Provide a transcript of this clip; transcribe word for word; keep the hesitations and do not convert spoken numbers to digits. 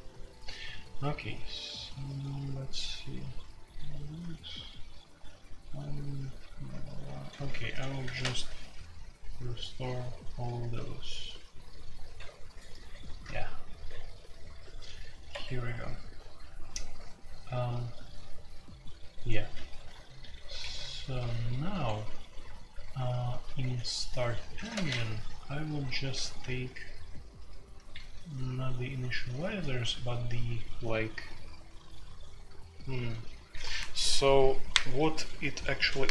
Okay, so let's see. Um, okay, I will just restore all those. Yeah. Here we go. Um, yeah. So now, uh, in start engine, I will just take not the initializers, but the like. Hmm. So what it actually